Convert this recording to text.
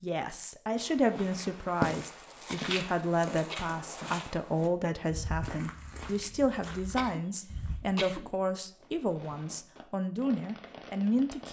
Yes, I should have been surprised if you had let that pass after all that has happened. You still have designs, and of course, evil ones, on Dune and Minty